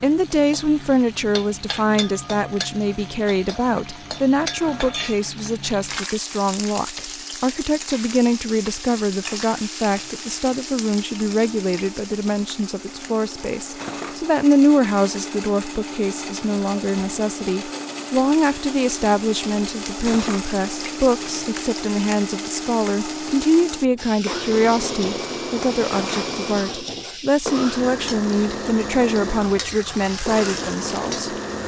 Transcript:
In the days when furniture was defined as that which may be carried about, the natural bookcase was a chest with a strong lock. Architects are beginning to rediscover the forgotten fact that the stud of a room should be regulated by the dimensions of its floor space, so that in the newer houses the dwarf bookcase is no longer a necessity. Long after the establishment of the printing press, books, except in the hands of the scholar, continued to be a kind of curiosity, like other objects of art, less an intellectual need than a treasure upon which rich men prided themselves.